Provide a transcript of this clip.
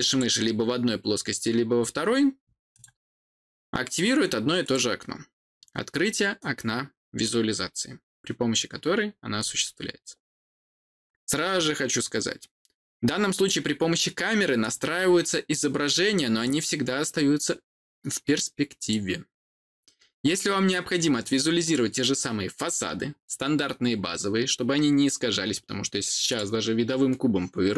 мыши либо в одной плоскости, либо во второй, активирует одно и то же окно. Открытие окна визуализации, при помощи которой она осуществляется. Сразу же хочу сказать, в данном случае при помощи камеры настраиваются изображения, но они всегда остаются в перспективе. Если вам необходимо отвизуализировать те же самые фасады, стандартные базовые, чтобы они не искажались, потому что если сейчас даже видовым кубом повернуть,